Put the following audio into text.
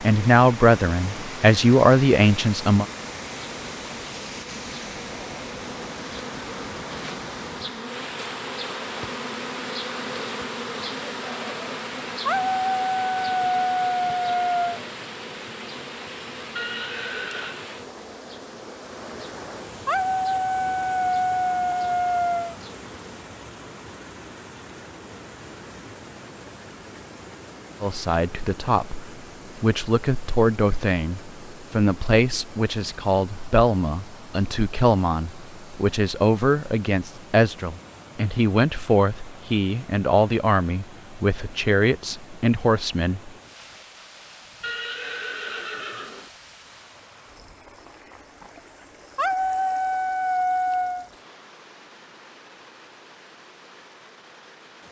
And now, brethren, as you are the ancients among side to the top, which looketh toward Dothain, from the place which is called Belma unto Kilmon, which is over against Esdrael. And he went forth, he and all the army, with chariots and horsemen,